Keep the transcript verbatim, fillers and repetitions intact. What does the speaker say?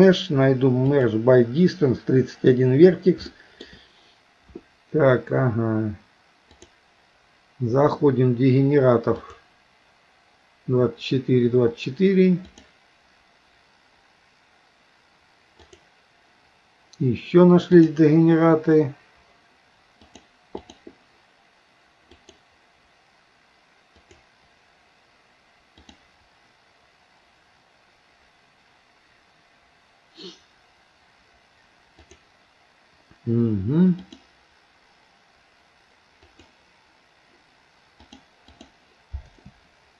mesh, найду mesh by distance тридцать один vertex. Так, ага. Заходим в дегенератов двадцать четыре, двадцать четыре. Еще нашлись дегенераты. Угу.